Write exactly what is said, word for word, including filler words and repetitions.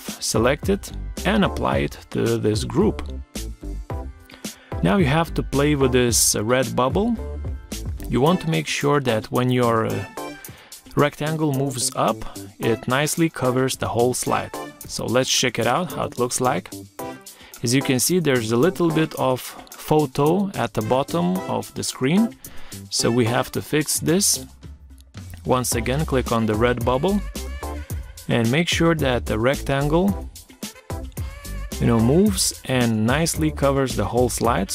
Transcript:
select it and apply it to this group. Now you have to play with this red bubble. You want to make sure that when your uh, rectangle moves up, it nicely covers the whole slide. So let's check it out, how it looks like. As you can see, there's a little bit of photo at the bottom of the screen, so we have to fix this. Once again, click on the red bubble and make sure that the rectangle, you know, moves and nicely covers the whole slide.